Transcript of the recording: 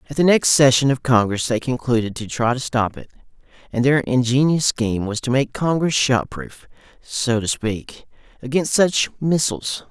At the next session of Congress, they concluded to try to stop it, and their ingenious scheme was to make Congress shot-proof, so to speak, against such missiles.